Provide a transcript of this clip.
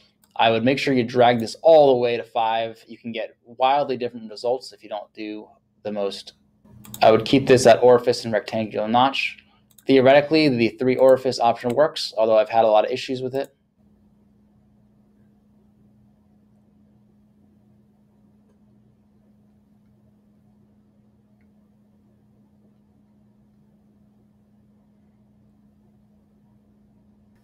I would make sure you drag this all the way to 5. You can get wildly different results if you don't do the most. I would keep this at orifice and rectangular notch. Theoretically, the 3 orifice option works, although I've had a lot of issues with it.